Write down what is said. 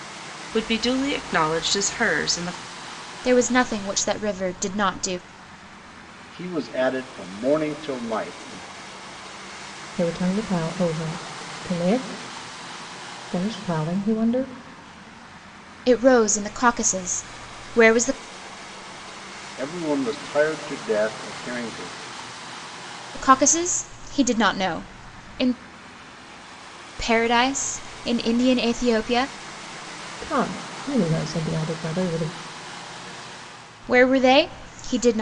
would be duly acknowledged as hers in the... There was nothing which that river did not do. He was at it from morning till night. He would turn the plow over. Can they finish plowing, he wondered? It rose in the Caucasus. Where was the... Everyone was tired to death of hearing to it. The Caucasus? He did not know. In Paradise? In Indian Ethiopia? Come, you knew that, said the elder brother. Where were they? He did not.